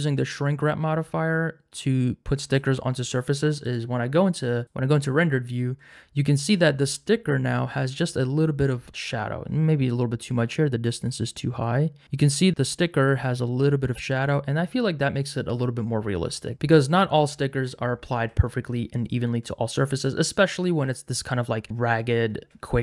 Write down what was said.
Using the shrink wrap modifier to put stickers onto surfaces is when I go into rendered view, you can see that the sticker now has just a little bit of shadow, maybe a little bit too much here. The distance is too high. You can see the sticker has a little bit of shadow, and I feel like that makes it a little bit more realistic because not all stickers are applied perfectly and evenly to all surfaces, especially when it's this kind of like ragged, quick